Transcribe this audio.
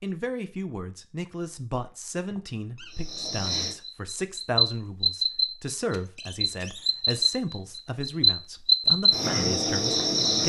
In very few words, Nicholas bought 17 picked stallions for 6,000 rubles to serve, as he said, as samples of his remounts. On the Friday's terms,